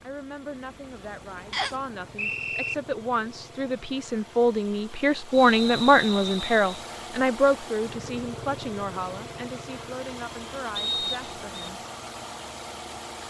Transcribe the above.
I remember nothing of that ride, saw nothing, except that once, through the peace enfolding me, pierced warning that Martin was in peril, and I broke through to see him clutching Norhala, and to see floating up in her eyes death for him.